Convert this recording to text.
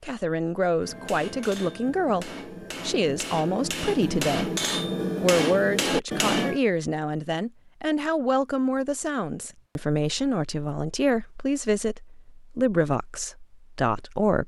Catherine grows quite a good-looking girl. She is almost pretty today, were words which caught her ears now and then, and how welcome were the sounds. For information or to volunteer, please visit LibriVox.org.